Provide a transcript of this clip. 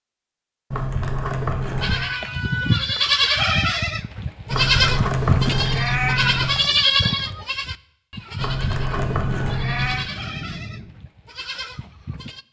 (no speech)